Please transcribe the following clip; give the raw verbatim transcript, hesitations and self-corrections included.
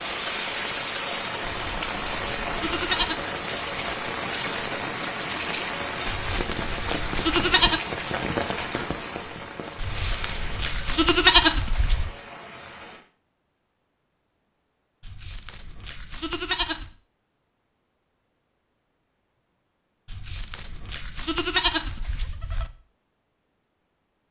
(no speech)